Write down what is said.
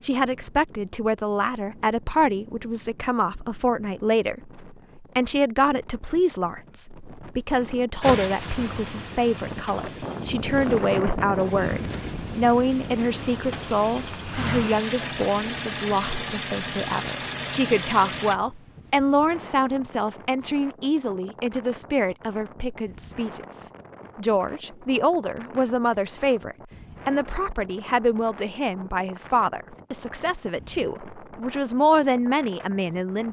She had expected to wear the latter at a party which was to come off a fortnight later, and she had got it to please Lawrence, because he had told her that pink was his favorite color. She turned away without a word, knowing in her secret soul that her youngest born was lost to fate forever. She could talk well, and Lawrence found himself entering easily into the spirit of her piquant speeches. George, the older, was the mother's favorite, and the property had been willed to him by his father. The success of it, too, which was more than many a man in Linfield